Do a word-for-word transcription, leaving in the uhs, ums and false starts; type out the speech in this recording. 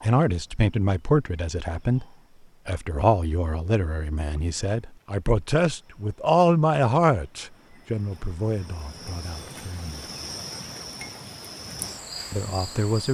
An artist painted my portrait as it happened. After all, you are a literary man, he said. I protest with all my heart, General Pervoyedov brought out. But off there was a